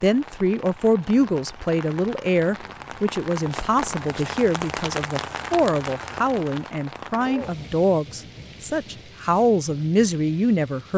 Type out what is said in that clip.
Then 3 or 4 bugles played a little air, which it was impossible to hear because of the horrible howling and crying of dogs. Such howls of misery you never heard.